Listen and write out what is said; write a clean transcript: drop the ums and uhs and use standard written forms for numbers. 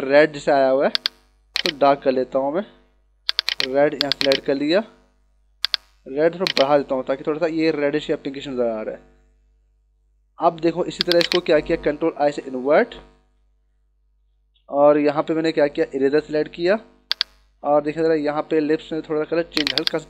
Red जैसे आया हुआ है तो डार्क कर लेता हूँ मैं। रेड यहाँ सेलेक्ट कर लिया, रेड थोड़ा बढ़ा देता हूँ ताकि थोड़ा सा ये रेडिश या पिंकिश नज़र आ रहा है। अब देखो इसी तरह इसको क्या किया, कंट्रोल आई से इन्वर्ट, और यहाँ पे मैंने क्या किया, इरेजर सेलेक्ट किया, और देखिए ज़रा यहाँ पे लिप्स में थोड़ा सा कलर चेंज, हल्का सा